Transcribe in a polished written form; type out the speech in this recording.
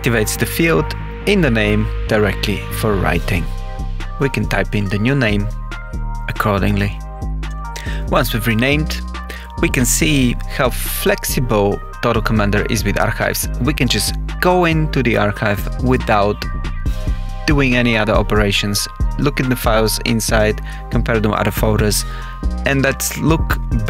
activates the field in the name directly for writing. We can type in the new name accordingly. Once we've renamed, we can see how flexible Todo Commander is with archives. We can just go into the archive without doing any other operations, look at the files inside, compare them to other folders, and let's look